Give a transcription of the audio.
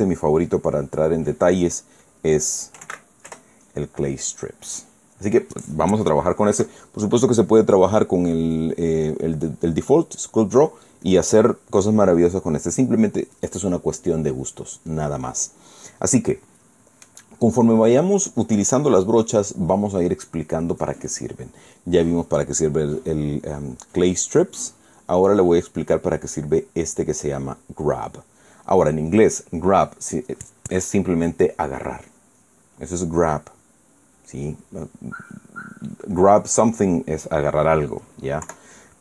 Mi favorito para entrar en detalles es el clay strips. Así que vamos a trabajar con ese. Por supuesto que se puede trabajar con el default Sculpt Draw y hacer cosas maravillosas con este. Simplemente esto es una cuestión de gustos, nada más. Así que conforme vayamos utilizando las brochas, vamos a ir explicando para qué sirven. Ya vimos para qué sirve el clay strips. Ahora le voy a explicar para qué sirve este que se llama grab. Ahora en inglés, grab es simplemente agarrar. Eso es grab. ¿Sí? Grab something es agarrar algo, ¿ya?